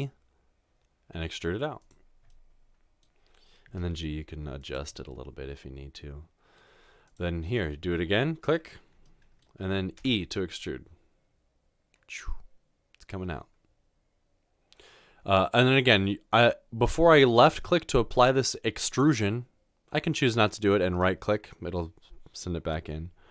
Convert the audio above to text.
and extrude it out. And then G, you can adjust it a little bit if you need to. Then here, do it again, click, and then E to extrude. It's coming out. And then again, before I left click to apply this extrusion, I can choose not to do it and right click. It'll send it back in.